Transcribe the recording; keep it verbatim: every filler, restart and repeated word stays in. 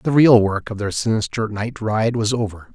The real work of their sinister night ride was over.